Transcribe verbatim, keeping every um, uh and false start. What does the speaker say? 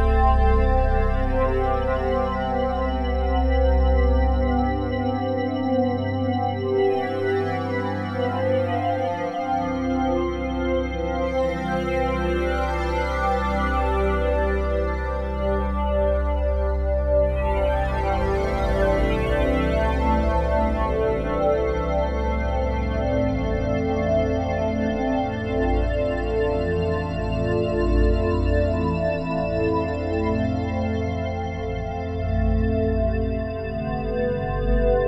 (no speech)